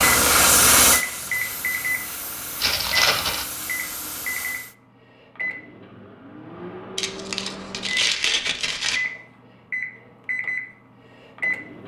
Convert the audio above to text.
(no speech)